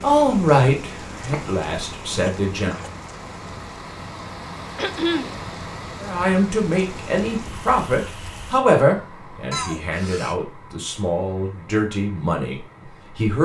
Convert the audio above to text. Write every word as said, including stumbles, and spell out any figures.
"All right," at last said the general. "I am to make any profit, however," and he handed out the small, dirty money. He heard